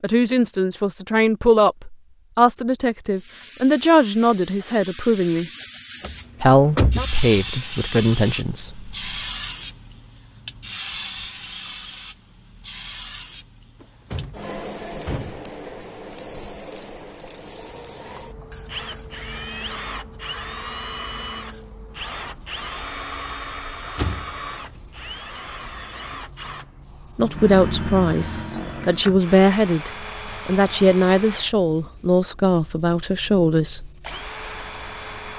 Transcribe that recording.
at whose instance was the train pull up?" asked the detective, and the judge nodded his head approvingly. Hell is paved with good intentions. Not without surprise that she was bareheaded, and that she had neither shawl nor scarf about her shoulders.